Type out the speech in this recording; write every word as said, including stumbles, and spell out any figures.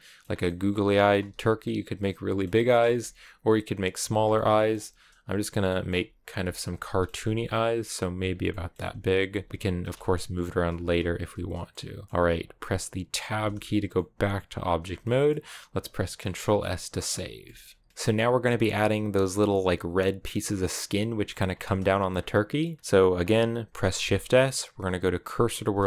like a googly-eyed turkey, you could make really big eyes, or you could make smaller eyes. I'm just gonna make kind of some cartoony eyes, so maybe about that big. We can, of course, move it around later if we want to. All right, press the Tab key to go back to object mode. Let's press Control S to save. So now we're going to be adding those little like red pieces of skin which kind of come down on the turkey. So again, press Shift S. We're going to go to Cursor to World